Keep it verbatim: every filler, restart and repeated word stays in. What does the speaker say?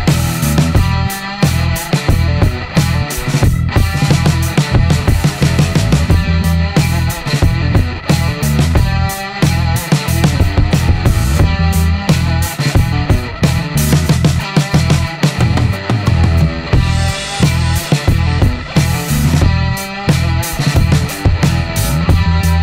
(no speech)